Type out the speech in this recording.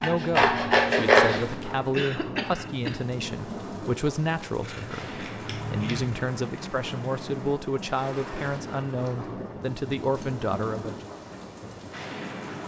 "No go," she had said with a cavalier, husky intonation which was natural to her, and using turns of expression more suitable to a child of parents unknown than to the orphaned daughter of a judge.